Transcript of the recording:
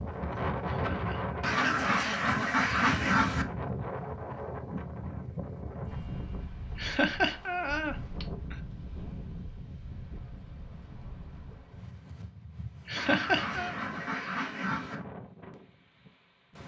(no speech)